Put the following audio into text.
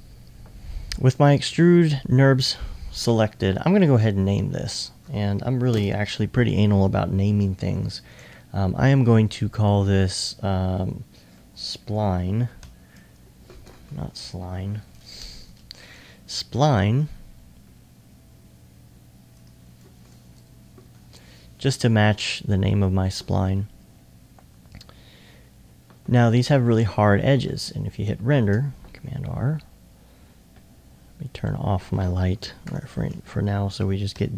With my extrude NURBS selected, I'm going to go ahead and name this. And I'm really actually pretty anal about naming things. I am going to call this spline, not sline, spline, just to match the name of my spline. Now these have really hard edges, and if you hit render, Command R, let me turn off my light for now so we just get